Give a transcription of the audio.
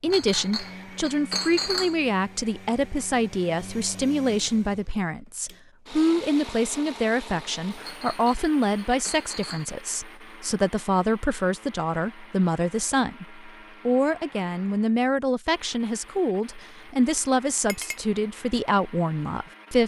In addition, children frequently react to the Oedipus idea through stimulation by the parents, who, in the placing of their affection, are often led by sex differences, so that the father prefers the daughter, the mother the son. Or, again, when the marital affection has cooled, and this love is substituted for the outworn love. 5th,